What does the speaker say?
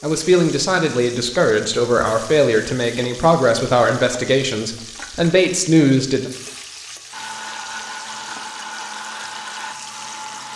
I was feeling decidedly discouraged over our failure to make any progress with our investigations, and Bates' news did